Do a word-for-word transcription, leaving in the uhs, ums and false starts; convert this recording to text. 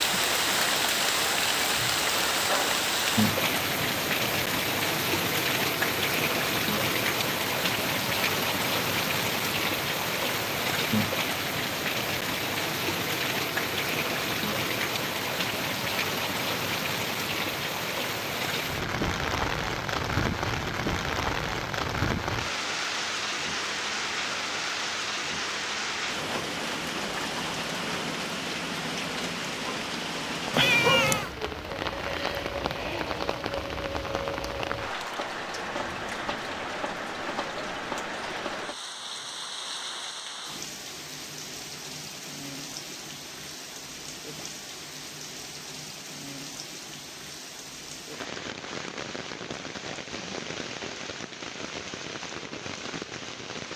(no speech)